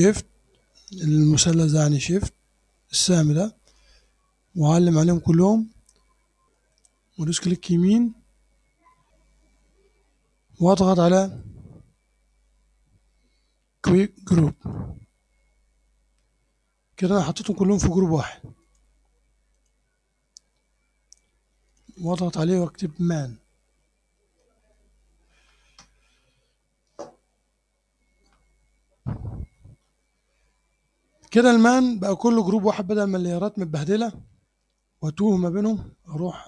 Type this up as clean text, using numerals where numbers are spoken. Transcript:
شفت المثلث يعني شفت السهم ده، وهعلم عليهم كلهم وادوس كليك يمين واضغط على كويك جروب. كده انا حطيتهم كلهم في جروب واحد، واضغط عليه واكتب مان. كده المان بقى كله جروب واحد، بدل ما الليرات متبهدله واتوه ما بينهم. اروح